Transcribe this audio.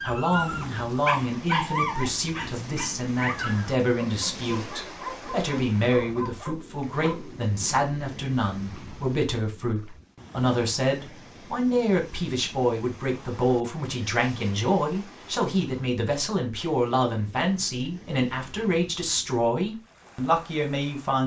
how long an infinite pursuit Of this and that endeavour and dispute? Better be merry with a fruitful grape Than sadden after none, or bitter fruit. Another said, why ne'er a peevish boy Would break the bowl from which he drank in joy? Shall he that made the vessel in pure love and fancy In an after age destroy? Luckier may you find